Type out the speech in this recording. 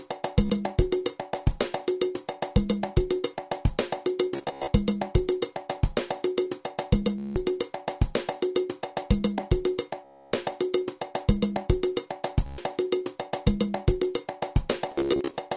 (no speech)